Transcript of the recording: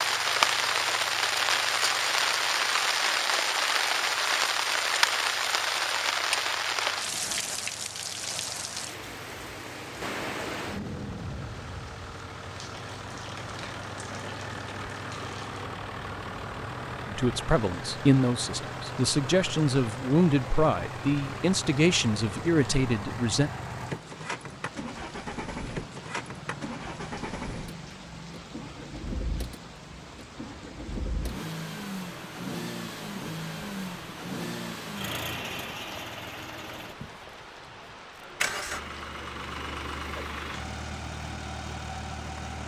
To its prevalence in those systems, the suggestions of wounded pride, the instigations of irritated resentment.